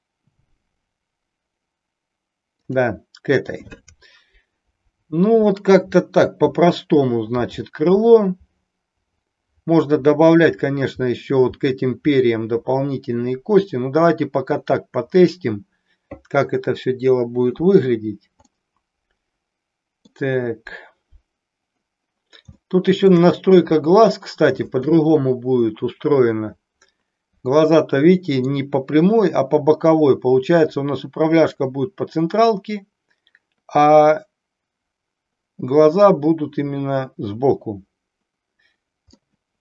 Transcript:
Да, к этой. Ну вот как-то так, по-простому, значит, крыло. Можно добавлять, конечно, еще вот к этим перьям дополнительные кости. Но давайте пока так потестим, как это все дело будет выглядеть. Так. Тут еще настройка глаз, кстати, по-другому будет устроена. Глаза-то, видите, не по прямой, а по боковой. Получается, у нас управляшка будет по централке, а глаза будут именно сбоку.